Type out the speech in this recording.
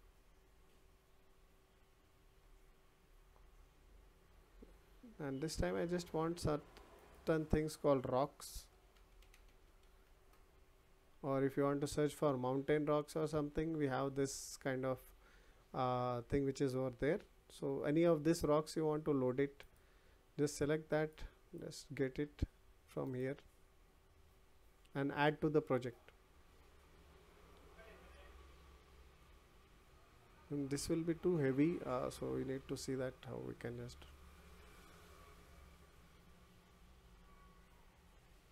And this time I just want certain things called rocks, or if you want to search for mountain rocks or something, we have this kind of thing which is over there. So any of these rocks you want to load it, just select that, just get it from here and add to the project. And this will be too heavy, so we need to see that how we can just